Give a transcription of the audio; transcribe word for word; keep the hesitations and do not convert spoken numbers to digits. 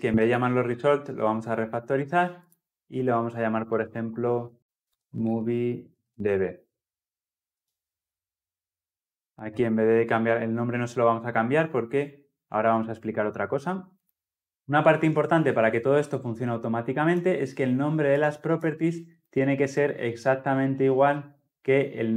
que en vez de llamarlo result lo vamos a refactorizar y lo vamos a llamar, por ejemplo, MovieDB. Aquí en vez de cambiar el nombre no se lo vamos a cambiar porque ahora vamos a explicar otra cosa. Una parte importante para que todo esto funcione automáticamente es que el nombre de las properties tiene que ser exactamente igual que el